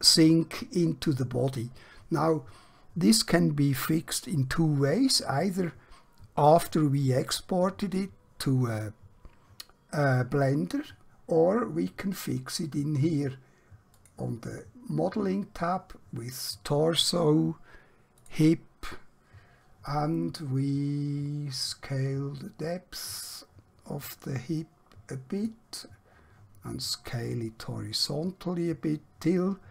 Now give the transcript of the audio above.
sink into the body. Now this can be fixed in two ways, either after we exported it to a Blender, or we can fix it in here on the modeling tab with torso, hip, and we scale the depth of the hip a bit and scale it horizontally a bit till